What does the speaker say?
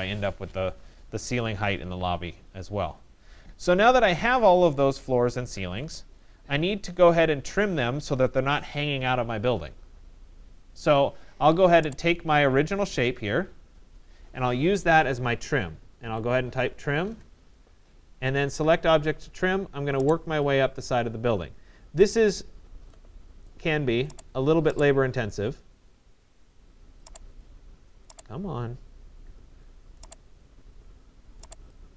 I end up with the ceiling height in the lobby as well. So now that I have all of those floors and ceilings, I need to go ahead and trim them so that they're not hanging out of my building. So I'll go ahead and take my original shape here, and I'll use that as my trim. And I'll go ahead and type trim, and then select object to trim. I'm going to work my way up the side of the building. This can be a little bit labor intensive. Come on.